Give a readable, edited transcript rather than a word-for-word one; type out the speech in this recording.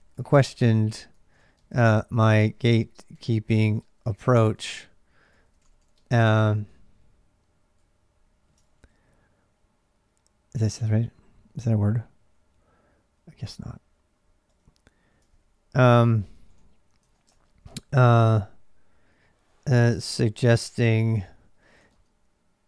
questioned my gatekeeping approach. Is that right? Is that a word? I guess not. Suggesting